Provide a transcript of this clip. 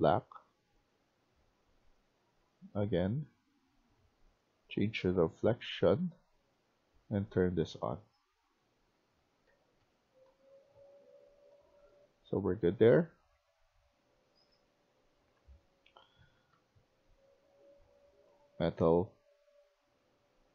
black. Again, change the reflection and turn this on. So we're good there. Metal,